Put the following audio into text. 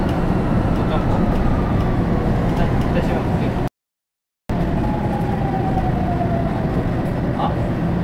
(no speech)